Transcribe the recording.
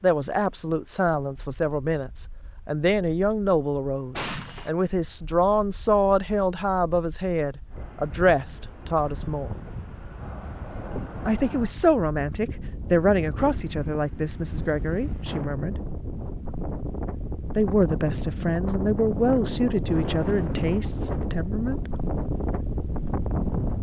There was absolute silence for several minutes, and then a young noble arose, and with his drawn sword held high above his head, addressed Todus More. "I think it was so romantic, their running across each other like this, Mrs. Greggory," she murmured. "They were the best of friends, and they were well suited to each other in tastes and temperament."